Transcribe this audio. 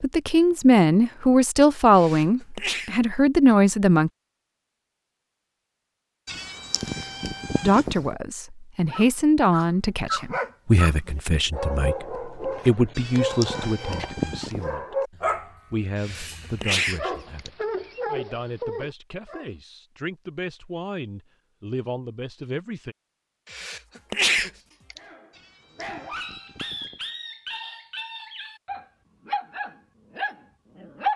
But the king's men, who were still following, had heard the noise of the monkey. The doctor was, and hastened on to catch him. We have a confession to make. It would be useless to attempt concealment. We have the digression habit. We dine at the best cafes, drink the best wine, live on the best of everything.